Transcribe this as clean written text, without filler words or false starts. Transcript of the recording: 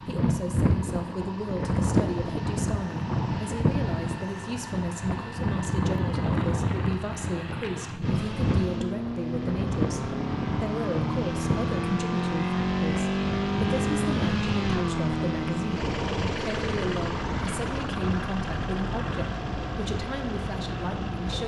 He also set himself with a will to the study of Hindustani, as he realized that his usefulness in the Quartermaster General's office would be vastly increased if he could deal directly with the natives. There were, of course, other contributory factors, but this was the match that touched off the magazine. Carefully along, he suddenly came in contact with an object, which a timely flash of lightning showed